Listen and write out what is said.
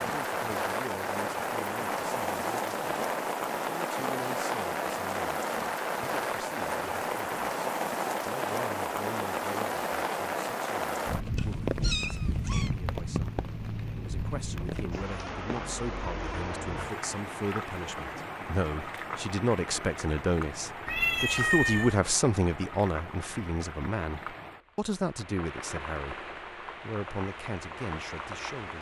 Question with him whether he could not so pardon him as to inflict some further punishment. No, she did not expect an Adonis, but she thought he would have something of the honour and feelings of a man. What has that to do with it, said Harry, whereupon the Count again shrugged his shoulders.